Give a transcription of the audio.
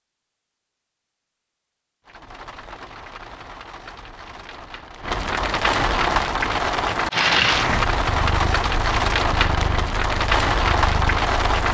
(no speech)